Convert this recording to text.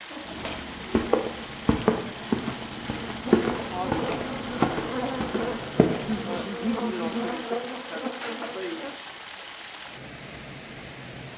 (no speech)